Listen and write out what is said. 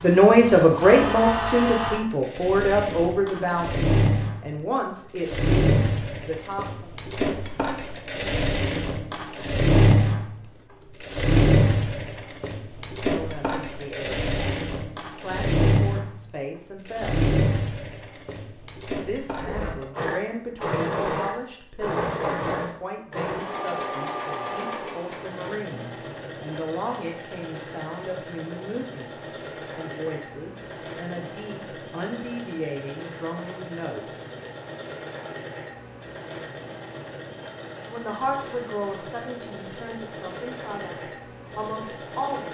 The noise of a great multitude of people poured up over the balcony, and once it seemed the top blown up into the air, crashed toward space and fell. This passage ran between polished pillars of some white veiny substance of deep ultramarine, and along it came the sound of human movements and voices and a deep, undeviating drumming note. When the heart of a girl of 17 turns itself inside out, almost always